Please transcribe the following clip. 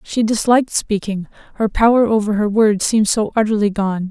She disliked speaking. Her power over her words seemed so utterly gone.